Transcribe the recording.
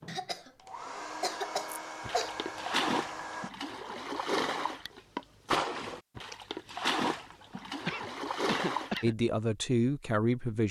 The other two carry provisions.